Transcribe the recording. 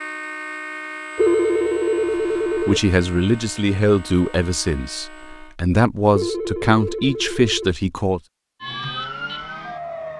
which he has religiously held to ever since, and that was to count each fish that he caught